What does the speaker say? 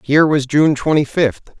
Here was June 25th.